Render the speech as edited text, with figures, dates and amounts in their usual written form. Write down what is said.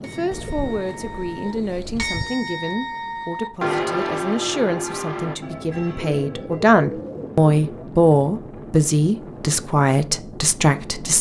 The first 4 words agree in denoting something given or deposited as an assurance of something to be given, paid, or done. Moi, bore, busy, disquiet, distract,